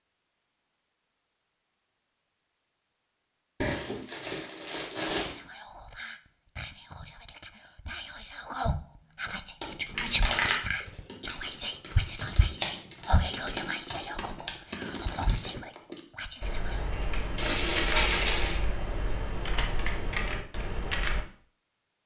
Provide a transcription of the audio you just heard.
(no speech)